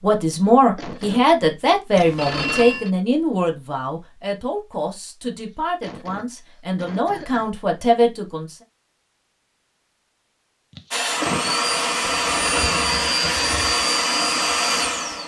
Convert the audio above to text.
What is more, he had at that very moment taken an inward vow at all costs to depart at once and on no account whatever to consent.